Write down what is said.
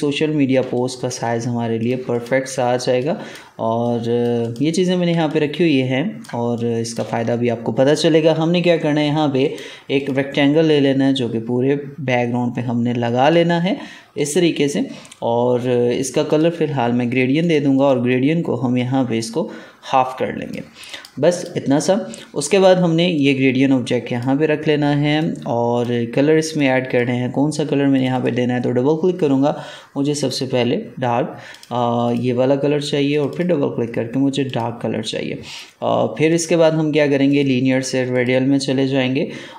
Social media post का size हमारे लिए परफेक्ट सा आ जाएगा। और ये चीज़ें मैंने यहाँ पे रखी हुई हैं और इसका फ़ायदा भी आपको पता चलेगा। हमने क्या करना है, यहाँ पे एक रेक्टेंगल ले लेना है जो कि पूरे बैकग्राउंड पे हमने लगा लेना है इस तरीके से। और इसका कलर फ़िलहाल मैं ग्रेडियंट दे दूँगा और ग्रेडियंट को हम यहाँ पे इसको हाफ़ कर लेंगे, बस इतना सा। उसके बाद हमने ये ग्रेडियंट ऑब्जेक्ट यहाँ पे रख लेना है और कलर इसमें ऐड करने हैं। कौन सा कलर मैंने यहाँ पे देना है, तो डबल क्लिक करूँगा, मुझे सबसे पहले डार्क ये वाला कलर चाहिए और फिर डबल क्लिक करके मुझे डार्क कलर चाहिए। फिर इसके बाद हम क्या करेंगे, लीनियर से रेडियल में चले जाएंगे